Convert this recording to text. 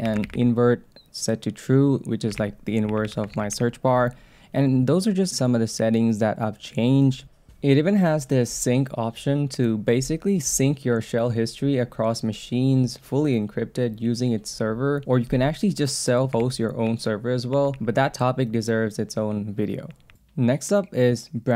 and invert set to true, which is like the inverse of my search bar. And those are just some of the settings that I've changed. It even has this sync option to basically sync your shell history across machines fully encrypted using its server, or you can actually just self-host your own server as well, but that topic deserves its own video. Next up is